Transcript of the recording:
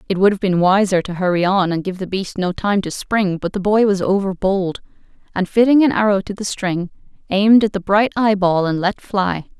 It would have been wiser to hurry on and give the beast no time to spring, but the boy was overbold, and fitting an arrow to the string, aimed at the bright eyeball and let fly.